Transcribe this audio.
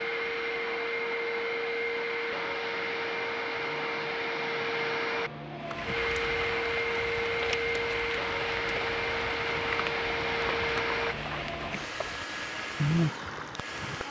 (no speech)